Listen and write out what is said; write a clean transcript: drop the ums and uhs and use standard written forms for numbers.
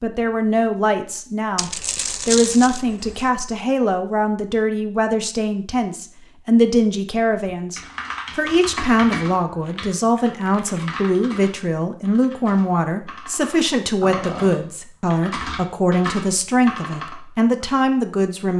But there were no lights now. There was nothing to cast a halo round the dirty, weather-stained tents and the dingy caravans. For each pound of logwood, dissolve an ounce of blue vitriol in lukewarm water, sufficient to wet the goods, color according to the strength of it, and the time the goods remain.